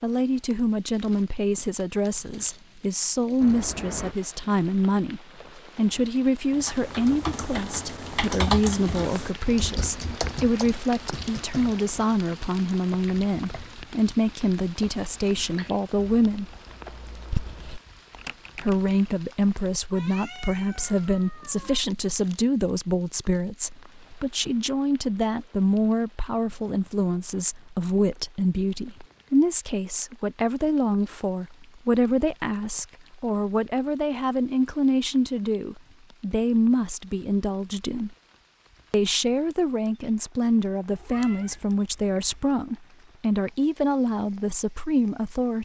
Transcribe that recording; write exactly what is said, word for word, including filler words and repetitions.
A lady to whom a gentleman pays his addresses is sole mistress of his time and money, and should he refuse her any request, whether reasonable or capricious, it would reflect eternal dishonour upon him among the men, and make him the detestation of all the women. Her rank of empress would not perhaps have been sufficient to subdue those bold spirits, but she joined to that the more powerful influences of wit and beauty. In this case, whatever they long for, whatever they ask, or whatever they have an inclination to do, they must be indulged in. They share the rank and splendour of the families from which they are sprung, and are even allowed the supreme authority.